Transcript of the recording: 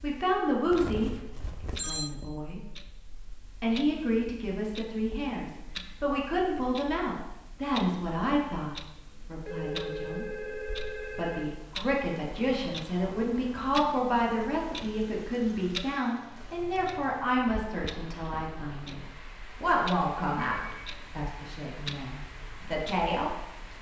"We found the Woozy," explained the boy, "and he agreed to give us the 3 hairs, but we couldn't pull them out." "That is what I thought," replied Little Joe, "but the Crooked Magician said it wouldn't be called for by the recipe if it couldn't be found, and therefore I must search until I find it." "What won't come out?" asked the Shaggy Man. "The tail?"